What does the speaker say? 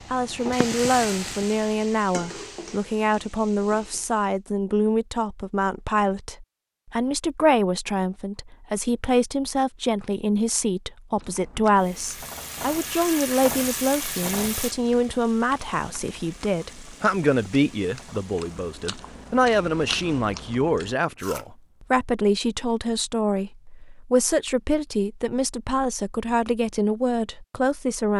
Alice remained alone for nearly an hour, looking out upon the rough sides and gloomy top of Mount Pilot, and Mr. Gray was triumphant as he placed himself gently in his seat opposite to Alice. "I would join with Lady Midlothian in putting you into a madhouse if you did." "I'm gonna beat you," the bully boasted, "and I haven't a machine like yours after all." Rapidly she told her story, with such rapidity that Mr. Palliser could hardly get in a word. Closely surrounded